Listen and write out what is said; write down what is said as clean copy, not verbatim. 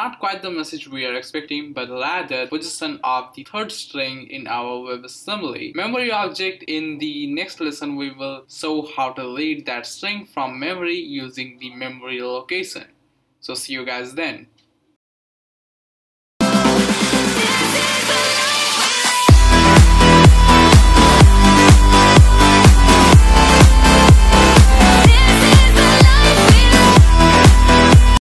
Not quite the message we are expecting, but rather position of the third string in our WebAssembly. Memory object. In the next lesson we will show how to read that string from memory using the memory location. So see you guys then.